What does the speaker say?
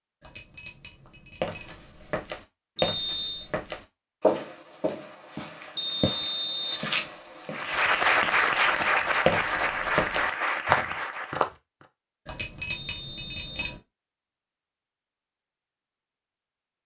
(no speech)